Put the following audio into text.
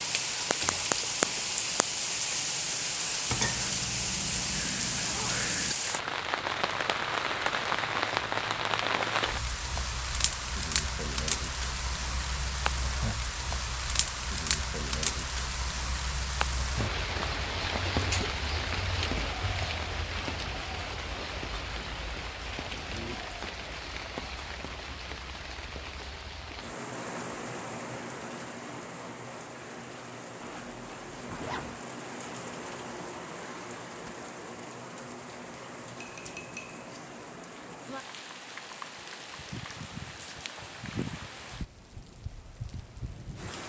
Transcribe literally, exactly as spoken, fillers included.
(no speech)